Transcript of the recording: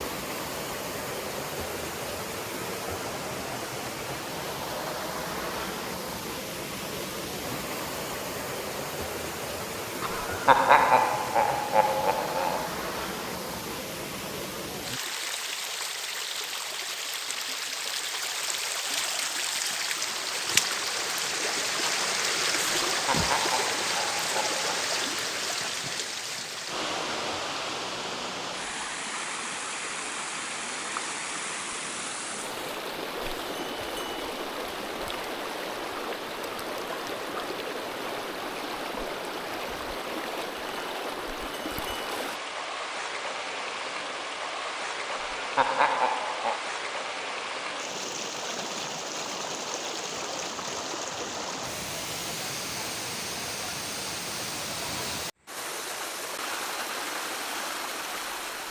(no speech)